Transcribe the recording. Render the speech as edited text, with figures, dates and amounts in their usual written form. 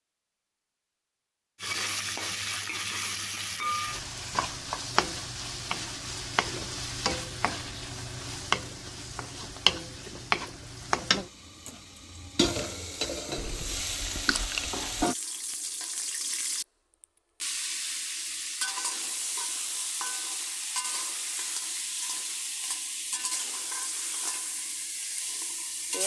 (no speech)